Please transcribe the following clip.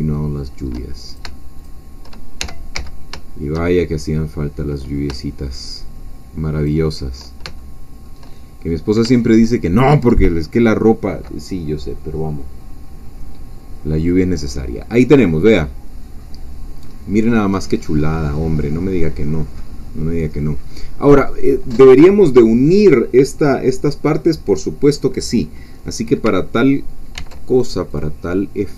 No, las lluvias. Y vaya que hacían falta las lluviecitas maravillosas. Que mi esposa siempre dice que no, porque es que la ropa... Sí, yo sé, pero vamos. La lluvia es necesaria. Ahí tenemos, vea. Miren nada más que chulada, hombre. No me diga que no. No me diga que no. Ahora, ¿deberíamos de unir estas partes? Por supuesto que sí. Así que para tal cosa, para tal efecto,